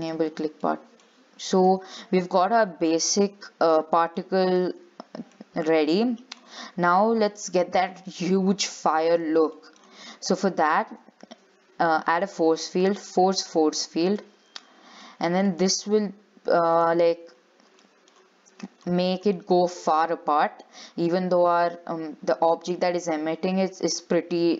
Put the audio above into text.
enable clickpart. So we've got our basic particle ready. Now let's get that huge fire look. So for that, add a force field, force field, and then this will like make it go far apart, even though our the object that is emitting it is pretty